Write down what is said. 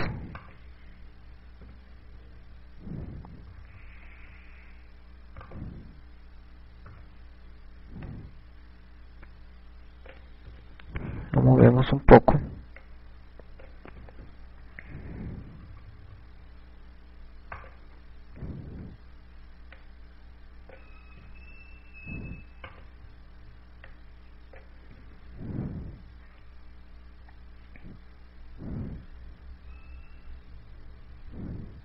Lo movemos un poco.